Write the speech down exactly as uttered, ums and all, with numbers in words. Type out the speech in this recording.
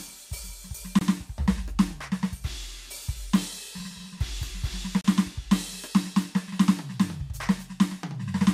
(no speech)